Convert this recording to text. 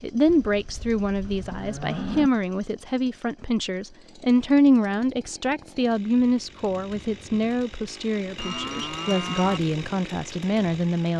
It then breaks through one of these eyes by hammering with its heavy front pinchers, and turning round, extracts the albuminous core with its narrow posterior pinchers, less gaudy in contrasted manner than the male